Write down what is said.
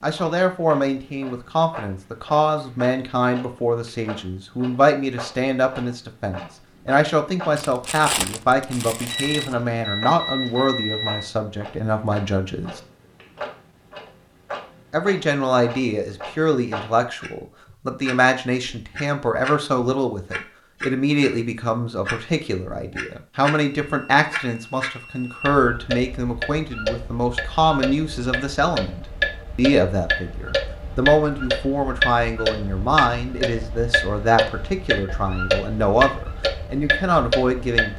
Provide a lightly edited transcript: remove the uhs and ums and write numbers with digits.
I shall therefore maintain with confidence the cause of mankind before the sages, who invite me to stand up in its defense, and I shall think myself happy if I can but behave in a manner not unworthy of my subject and of my judges. Every general idea is purely intellectual. Let the imagination tamper ever so little with it, it immediately becomes a particular idea. How many different accidents must have concurred to make them acquainted with the most common uses of this element? Idea of that figure. The moment you form a triangle in your mind, it is this or that particular triangle and no other, and you cannot avoid giving